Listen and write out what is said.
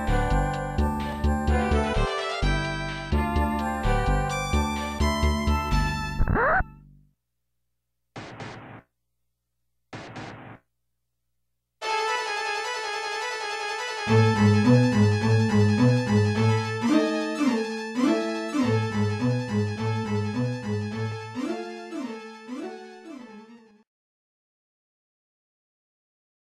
(no speech)